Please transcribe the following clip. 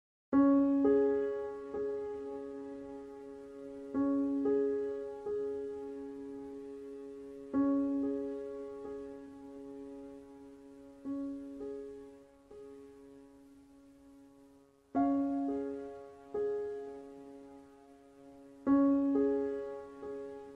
(no speech)